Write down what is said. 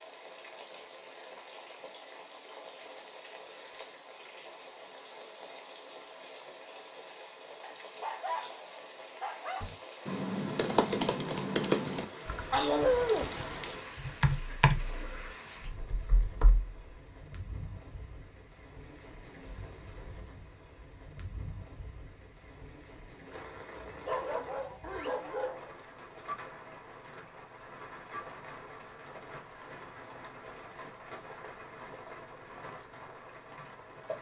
(no speech)